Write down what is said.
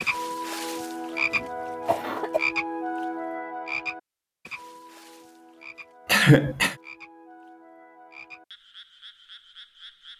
(no speech)